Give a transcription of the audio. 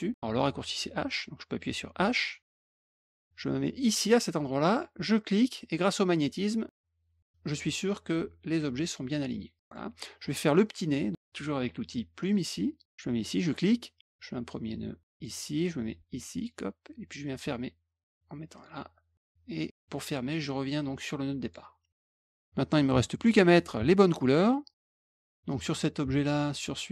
dessus. Alors le raccourci c'est H, donc je peux appuyer sur H. Je me mets ici à cet endroit-là, je clique, et grâce au magnétisme, je suis sûr que les objets sont bien alignés. Voilà. Je vais faire le petit nez, donc toujours avec l'outil plume ici. Je me mets ici, je clique, je fais un premier nœud ici, je me mets ici, hop, et puis je viens fermer en mettant là. Et pour fermer, je reviens donc sur le nœud de départ. Maintenant, il ne me reste plus qu'à mettre les bonnes couleurs. Donc sur cet objet-là, sur celui